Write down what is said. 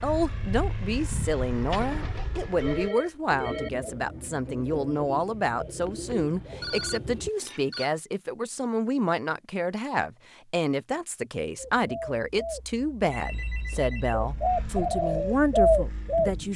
Oh, don't be silly, Nora. It wouldn't be worthwhile to guess about something you'll know all about so soon, except that you speak as if it were someone we might not care to have. And if that's the case, I declare it's too bad, said Belle. To me, wonderful that you